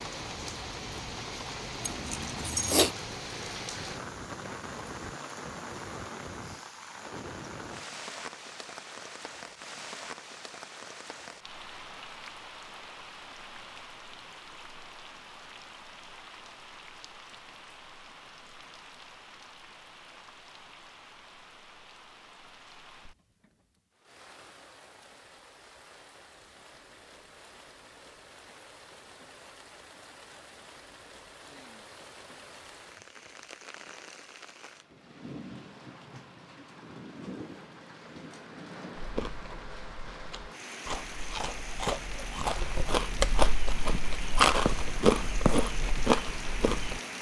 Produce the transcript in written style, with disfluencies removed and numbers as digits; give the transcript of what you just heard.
(no speech)